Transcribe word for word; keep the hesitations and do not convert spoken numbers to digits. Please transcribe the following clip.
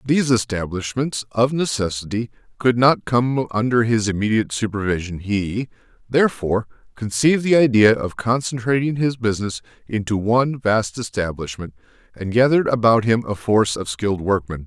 These establishments, of necessity, could not come under his immediate supervision. He, therefore, conceived the idea of concentrating his business into one vast establishment, and gathered about him a force of skilled workmen,